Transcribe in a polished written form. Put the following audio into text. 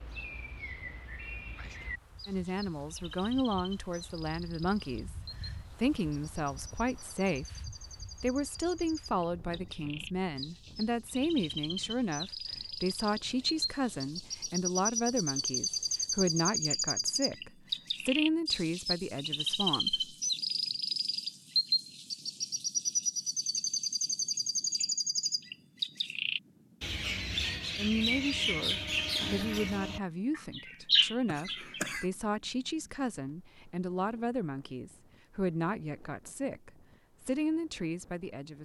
and his animals were going along towards the land of the monkeys, thinking themselves quite safe. They were still being followed by the king's men, and that same evening, sure enough, they saw Chi-Chi's cousin and a lot of other monkeys, who had not yet got sick, sitting in the trees by the edge of a swamp. And you may be sure that he would not have you think it. Sure enough, they saw Chi-Chi's cousin and a lot of other monkeys, who had not yet got sick, sitting in the trees by the edge of a